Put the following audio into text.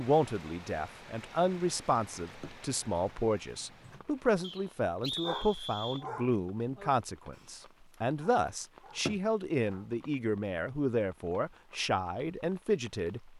unwontedly deaf and unresponsive to small Porges, who presently fell into a profound gloom in consequence. And thus she held in the eager mare, who therefore shied and fidgeted